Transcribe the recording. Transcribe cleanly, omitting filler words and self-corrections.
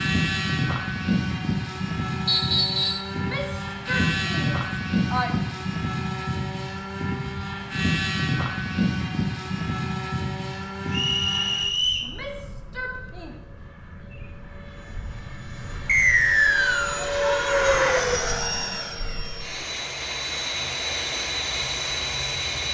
Mr. Genius. Mr. Peanut.